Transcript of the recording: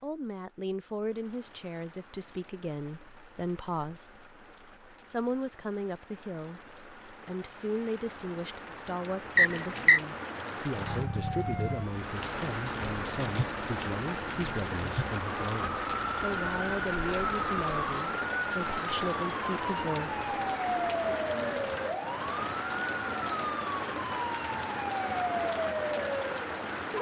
Old Matt leaned forward in his chair as if to speak again, then paused. Someone was coming up the hill, and soon they distinguished the stalwart form of the son. He also distributed among his sons and their sons his money, his revenues, and his lands. So wild and weird was the melody, so passionately sweet the voice. It seemed